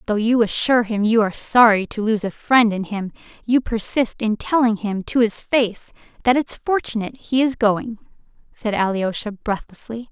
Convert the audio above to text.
Though you assure him you are sorry to lose a friend in him, you persist in telling him to his face that it's fortunate he is going," said Alyosha breathlessly.